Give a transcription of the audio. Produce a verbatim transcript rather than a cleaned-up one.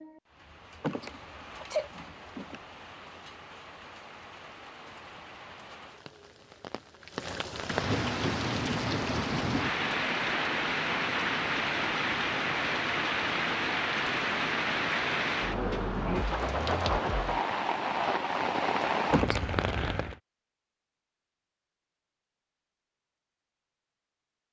(no speech)